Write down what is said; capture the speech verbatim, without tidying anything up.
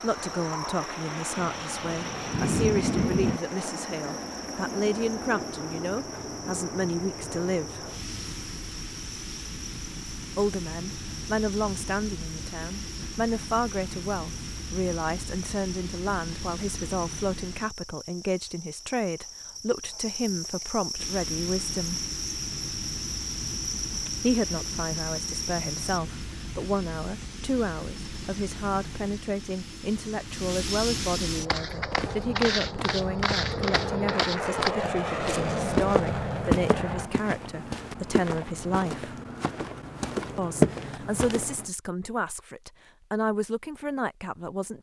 Not to go on talking in this heartless way, I seriously believe that Missus Hale, that lady in Crampton, you know, hasn't many weeks to live. Older men, men of long standing in the town, men of far greater wealth, realised and turned into land while his was all floating capital engaged in his trade, looked to him for prompt, ready wisdom. He had not five hours to spare himself, but one hour, two hours, of his hard, penetrating, intellectual as well as bodily labour did he give up to going about collecting evidence as to the truth of his story, the nature of his character, the tenor of his life. And so the sisters come to ask for it, and I was looking for a nightcap that wasn't